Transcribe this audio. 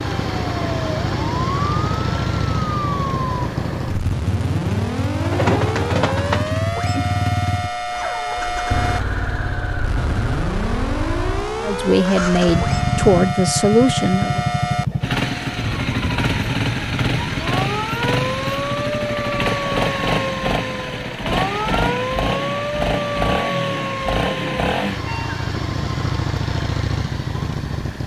We had made toward the solution.